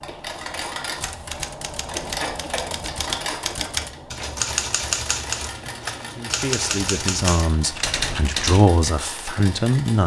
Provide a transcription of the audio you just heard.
Fiercely with his arms, and draws a phantom knife.